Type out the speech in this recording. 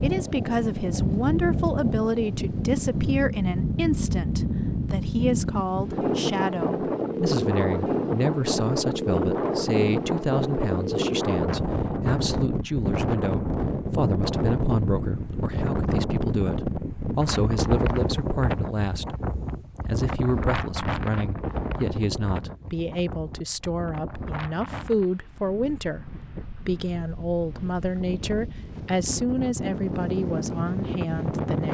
It is because of his wonderful ability to disappear in an instant that he is called Shadow. Mrs. Veneering never saw such velvet, say 2,000 pounds as she stands, absolute jeweller's window. Father must have been a pawnbroker, or how could these people do it? Also, his little lips are parted at last, as if he were breathless with running, yet he is not. Be able to store up enough food for winter, began Old Mother Nature as soon as everybody was on hand the next